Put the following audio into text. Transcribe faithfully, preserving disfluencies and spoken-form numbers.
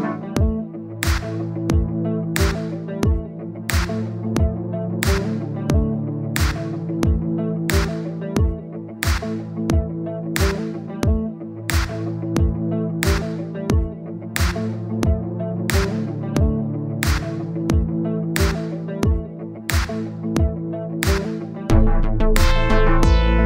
(no speech)